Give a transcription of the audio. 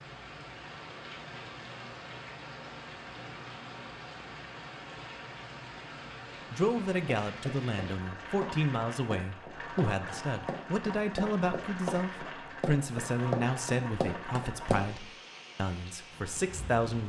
Drove at a gallop to the landowner, 14 miles away, who had the stud. What did I tell about Kutuzov? Prince Vasily now said with a prophet's pride, guns for 6,000